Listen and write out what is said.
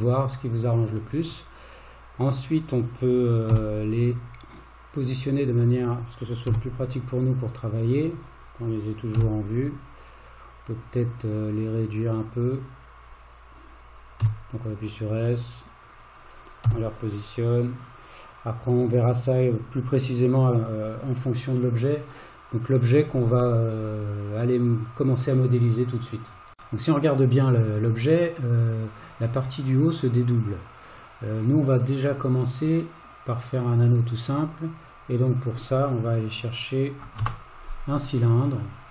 voir ce qui vous arrange le plus. Ensuite, on peut les positionner de manière à ce que ce soit le plus pratique pour nous pour travailler. On les ait toujours en vue. On peut peut-être les réduire un peu. Donc on appuie sur S, on les repositionne. Après on verra ça plus précisément en fonction de l'objet. Donc l'objet qu'on va aller commencer à modéliser tout de suite. Donc si on regarde bien l'objet, la partie du haut se dédouble. Nous on va déjà commencer par faire un anneau tout simple. Et donc pour ça on va aller chercher un cylindre.